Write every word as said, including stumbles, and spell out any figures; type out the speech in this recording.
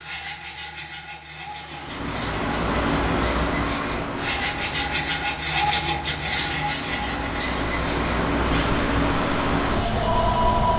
(no speech)